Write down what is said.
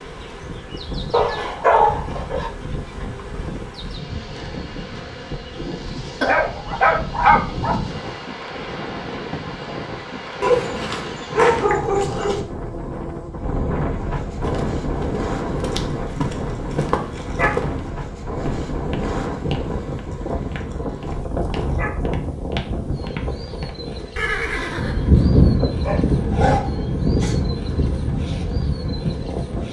(no speech)